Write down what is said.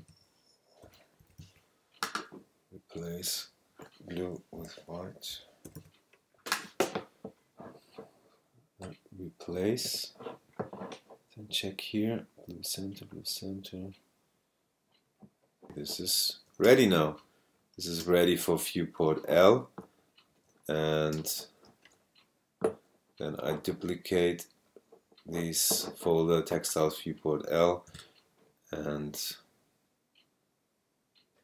Replace blue with white. Replace. Then check here. Blue center, blue center. This is ready now. This is ready for viewport L. And then I duplicate this folder, textiles viewport L, and